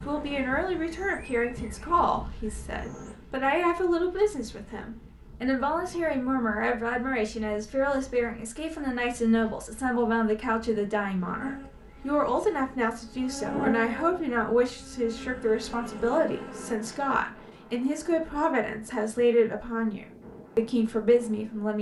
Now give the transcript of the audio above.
"It will be an early return of Carrington's call," he said, "but I have a little business with him." An involuntary murmur of admiration at his fearless bearing escaped from the knights and nobles assembled round the couch of the dying monarch. "You are old enough now to do so, and I hope you do not wish to shirk the responsibility, since God, in his good providence, has laid it upon you." "The king forbids me from letting